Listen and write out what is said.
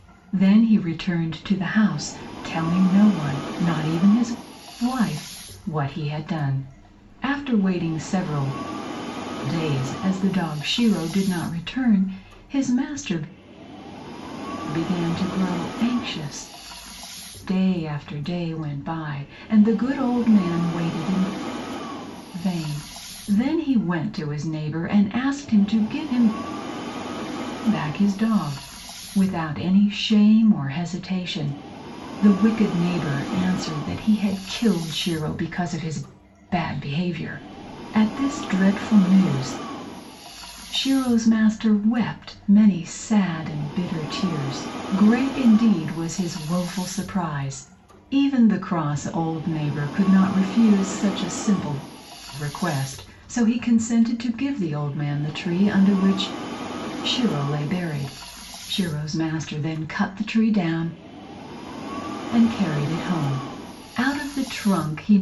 Then he returned to the house, telling no one, not even his wife, what he had done. After waiting several days, as the dog Shiro did not return, his master began to grow anxious. Day after day went by, and the good old man waited in vain. Then he went to his neighbor and asked him to give him back his dog. Without any shame or hesitation, the wicked neighbor answered that he had killed Shiro because of his bad behavior. At this dreadful news, Shiro's master wept many sad and bitter tears. Great indeed was his woeful surprise. Even the cross old neighbor could not refuse such a simple request, so he consented to give the old man the tree under which Shiro lay buried. Shiro's master then cut the tree down and carried it home. Out of the trunk he